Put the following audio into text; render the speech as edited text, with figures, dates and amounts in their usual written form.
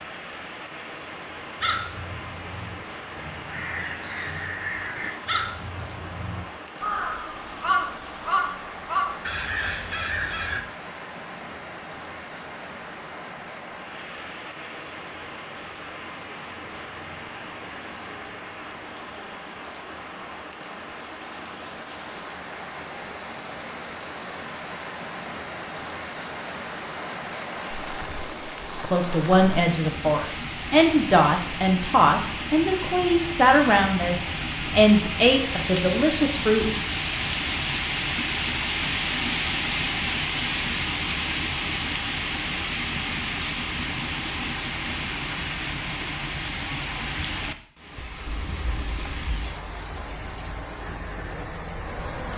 Close to one edge of the forest. And Dot and Tot and the Queen sat around this and ate of the delicious fruit.